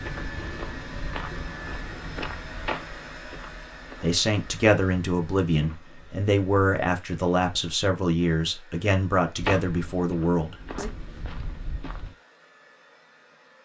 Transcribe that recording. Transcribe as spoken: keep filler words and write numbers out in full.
They sank together into oblivion, and they were, after the lapse of several years, again brought together before the world.